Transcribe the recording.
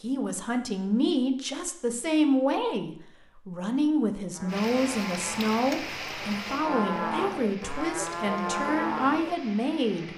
He was hunting me just the same way, running with his nose in the snow and following every twist and turn I had made.